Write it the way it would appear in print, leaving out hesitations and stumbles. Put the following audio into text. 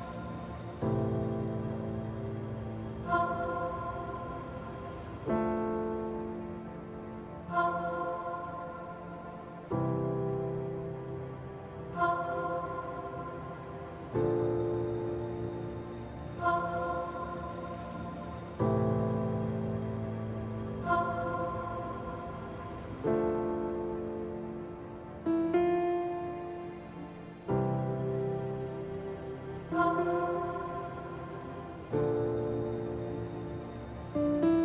(no speech)